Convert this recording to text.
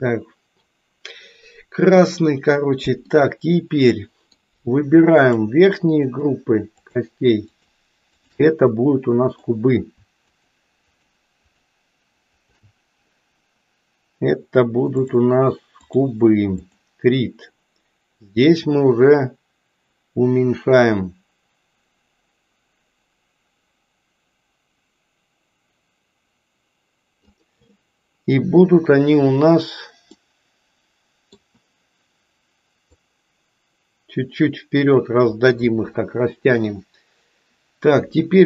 Так. Красный, короче, так, теперь выбираем верхние группы костей. Это будут у нас кубы. Это будут у нас кубы. Крит. Здесь мы уже уменьшаем. И будут они у нас чуть-чуть вперед раздадим их, так растянем. Так, теперь